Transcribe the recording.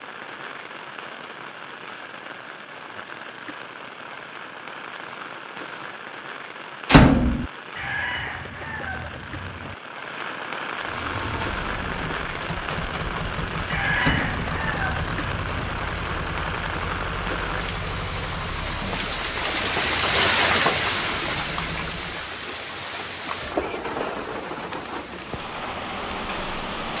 (no speech)